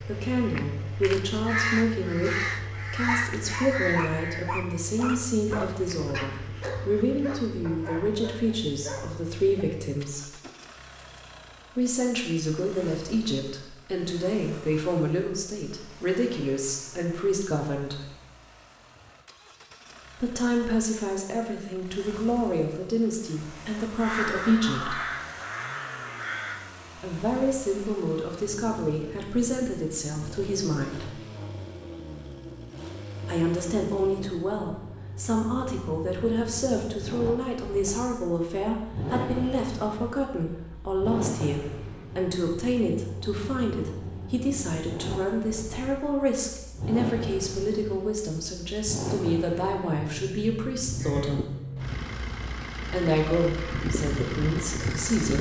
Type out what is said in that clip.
A candle, with a child smoking wood, casts its flickering light upon the same scene of disorder, revealing to view the rigid features of the three victims. 3 centuries ago they left Egypt, and today they form a little state, ridiculous and priest governed. But time pacifies everything to the glory of the dynasty and the profit of Egypt. A very simple mode of discovery had presented itself to his mind. I understand only too well. Some article that would have served to throw light on this horrible affair had been left or forgotten or lost here, and to obtain it, to find it, he decided to run this terrible risk. In every case political wisdom suggests to me that thy wife should be a priest's daughter. "And I go," said the prince, "to Caesar,